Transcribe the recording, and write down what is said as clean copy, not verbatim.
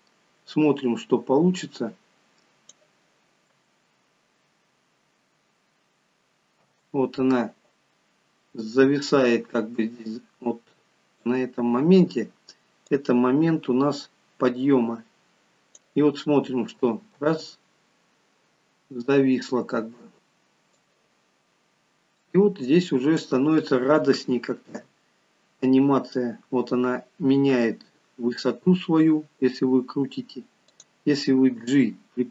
Смотрим, что получится. Вот она зависает как бы здесь, вот на этом моменте. Это момент у нас подъема. И вот смотрим, что раз зависло как бы. И вот здесь уже становится радостней как-то анимация. Вот она меняет высоту свою, если вы крутите. Если вы G